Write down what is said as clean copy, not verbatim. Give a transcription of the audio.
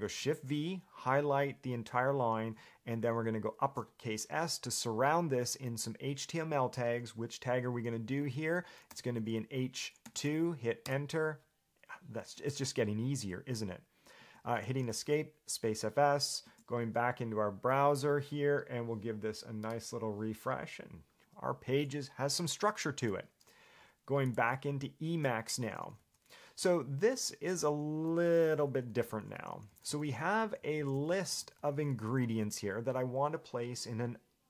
Go Shift V, highlight the entire line, and then we're going to go uppercase S to surround this in some HTML tags. Which tag are we going to do here? It's going to be an H2, hit enter. It's just getting easier, isn't it? Hitting escape, space FS, going back into our browser here, and we'll give this a nice little refresh, and our page has some structure to it. Going back into Emacs now. So this is a little bit different now. So we have a list of ingredients here that I want to place in an